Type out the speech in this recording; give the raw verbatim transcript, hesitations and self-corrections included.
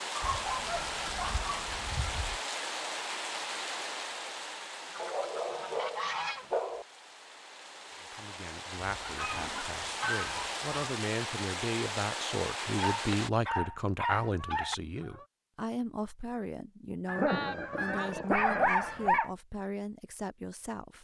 After the attack past three. What other man can there be of that sort who would be likely to come to Arlington to see you? I am of Parian, you know, and there is no one else here of Parian except yourself.